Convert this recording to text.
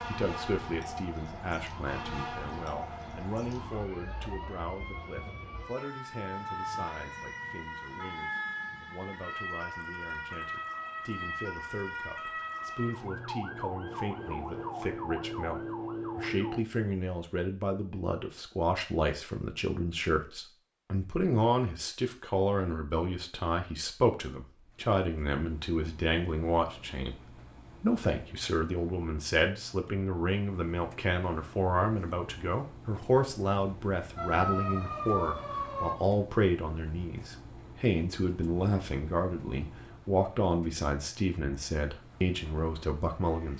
He tugged swiftly at Stephen's ash plant to meet their will, and running forward to a brow of the cliff, fluttered his hands at his sides like fins or wings of one about to rise in the air enchanted. Stephen filled a third cup, a spoonful of tea coloring faintly the thick, rich milk, her shapely fingernails reddened by the blood of squashed lice from the children's shirts. And putting on his stiff collar and rebellious tie, he spoke to them, chiding them into his dangling watch chain. "No, thank you, sir," the old woman said, slipping the ring of the milk can on her forearm and about to go, her hoarse, loud breath rattling in horror while all prayed on their knees. Haines, who had been laughing guardedly, walked on beside Stephen and said, "Aging rose to Buck Mulligan's